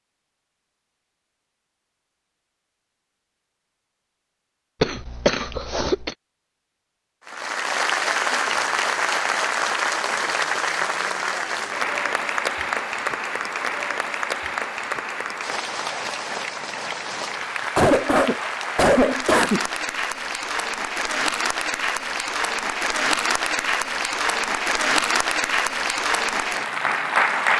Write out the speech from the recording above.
(no speech)